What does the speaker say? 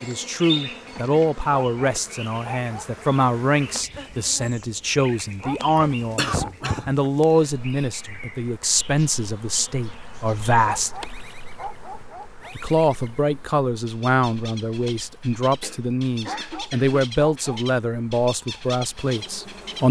It is true that all power rests in our hands, that from our ranks the Senate is chosen, the army officer, and the laws administered, but the expenses of the state are vast. The cloth of bright colors is wound round their waist and drops to the knees, and they wear belts of leather embossed with brass plates.